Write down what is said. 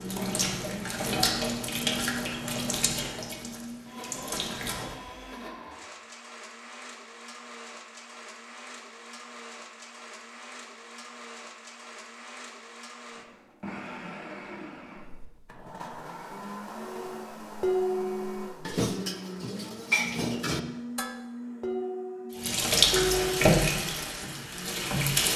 (no speech)